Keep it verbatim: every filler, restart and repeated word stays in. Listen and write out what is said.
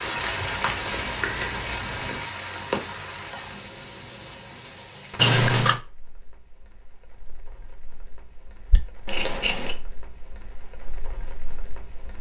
(no speech)